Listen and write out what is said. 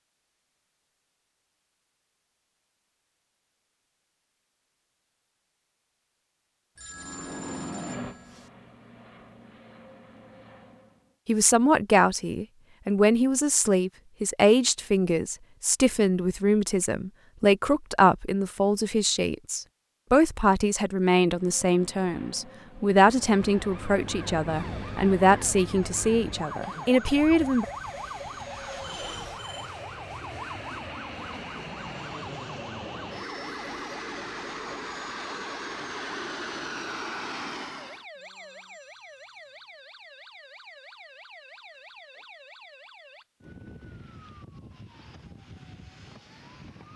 He was somewhat gouty, and when he was asleep, his aged fingers, stiffened with rheumatism, lay crooked up in the folds of his sheets. Both parties had remained on the same terms, without attempting to approach each other and without seeking to see each other. In a period of